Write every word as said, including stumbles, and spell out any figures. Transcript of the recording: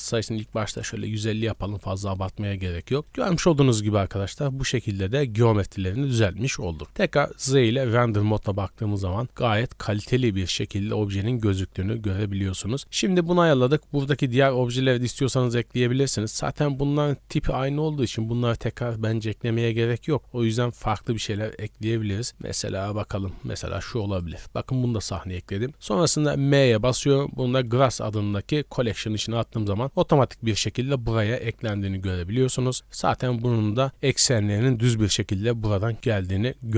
sayısını ilk başta şöyle yüz elli yapalım, fazla abartmaya gerek yok. Görmüş olduğunuz gibi arkadaşlar bu şekilde de geometrilerini düzeltmiş oldum. Tekrar Z ile render moduna baktığımız zaman gayet kaliteli bir şekilde objenin gözüktüğünü görebiliyorsunuz. Şimdi bunu ayarladık. Buradaki diğer objeleri de istiyorsanız ekleyebilirsiniz. Zaten bunların tipi aynı olduğu için bunları tekrar bence eklemeye gerek yok. O yüzden farklı bir şeyler ekleyebiliriz. Mesela bakalım. Mesela şu olabilir. Bakın bunu da sahneye ekledim. Sonrasında M'ye basıyorum. Bunu da Grass adındaki collection içine attığım zaman otomatik bir şekilde buraya eklendiğini görebiliyorsunuz. Zaten bunun da eksenlerinin düz bir şekilde buradan geldiğini görüyorsunuz.